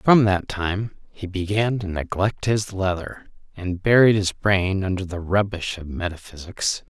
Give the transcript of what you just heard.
From that time, he began to neglect his leather and buried his brain under the rubbish of metaphysics.